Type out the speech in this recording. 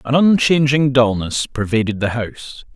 An unchanging dullness pervaded the house.